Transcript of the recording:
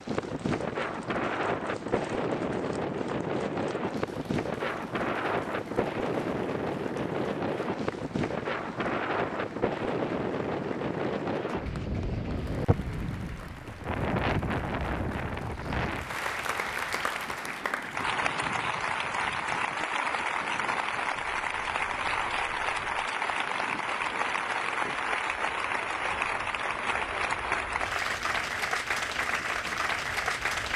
(no speech)